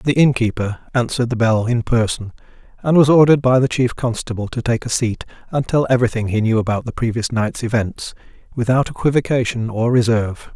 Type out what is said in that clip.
The innkeeper answered the bell in person, and was ordered by the chief constable to take a seat and tell everything he knew about the previous night's events, without equivocation or reserve.